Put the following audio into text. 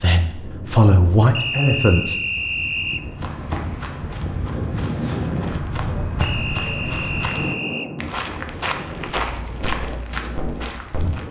Then follow white elephants.